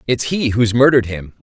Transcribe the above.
It's he who's murdered him.